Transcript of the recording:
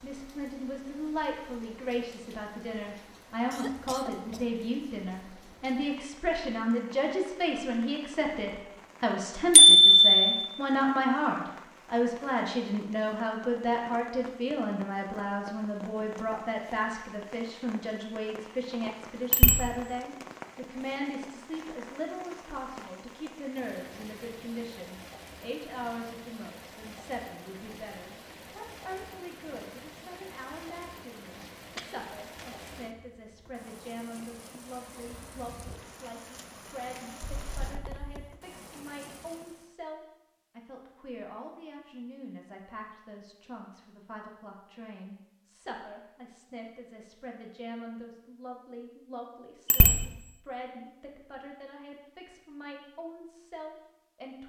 Mr. Clinton was delightfully gracious about the dinner. I almost called it the debut dinner. And the expression on the judge's face when he accepted, I was tempted to say, why not my heart? I was glad she didn't know how good that heart did feel under my blouse when the boy brought that basket of fish from Judge Wade's fishing expedition Saturday. The command is to sleep as little as possible to keep the nerves in a good condition. 8 hours at the most, and 7 would be better. That's earthly good. It was such an hour back to me. Supper, I sniffed as I spread the jam on those lovely, lovely slices of bread and thick butter that I had fixed my own self. I felt queer all the afternoon as I packed those trunks for the 5 o'clock train. Supper, I sniffed as I spread the jam on those lovely, lovely slices of bread and thick butter that I had fixed for my own self. And